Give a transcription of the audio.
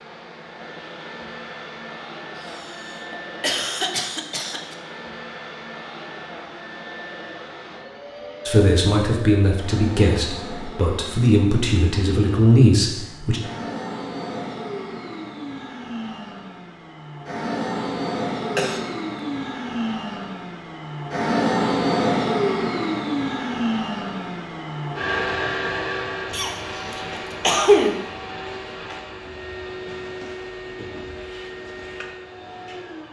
For this might have been left to be guessed, but for the importunities of a little niece, which